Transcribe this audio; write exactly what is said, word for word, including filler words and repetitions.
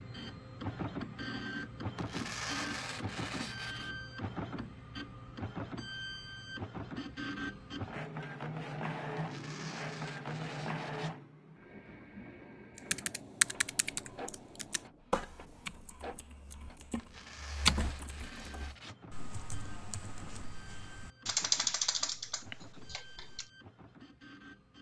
(no speech)